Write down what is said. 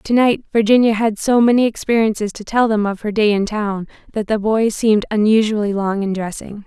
Tonight, Virginia had so many experiences to tell them of her day in town that the boys seemed unusually long in dressing.